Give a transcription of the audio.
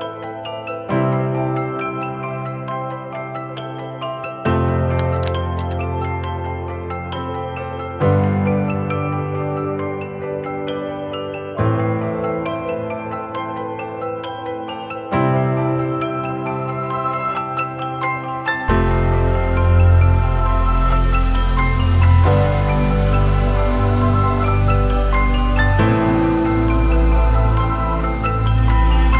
(no speech)